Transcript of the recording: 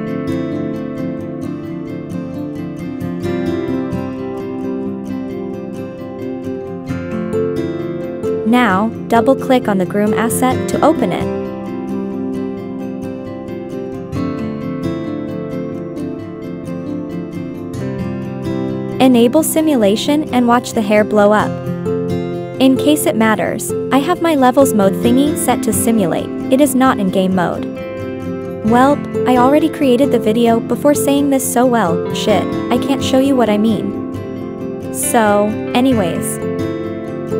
Now, double-click on the groom asset to open it. Enable simulation and watch the hair blow up. In case it matters, I have my levels mode thingy set to simulate. It is not in game mode. Welp, I already created the video before saying this, so well, shit, I can't show you what I mean. So, anyways.